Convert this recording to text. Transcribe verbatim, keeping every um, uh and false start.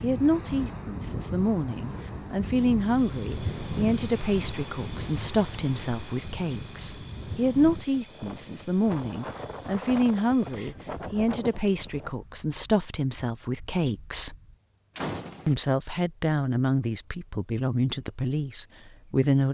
He had not eaten since the morning, and feeling hungry, he entered a pastry cook's and stuffed himself with cakes. He had not eaten since the morning, and feeling hungry, he entered a pastry cook's and stuffed himself with cakes. Himself head down among these people belonging to the police, with an